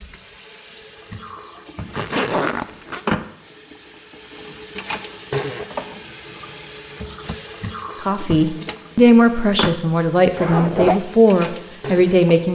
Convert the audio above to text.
Coffee. Day more precious and more delightful than the day before, every day making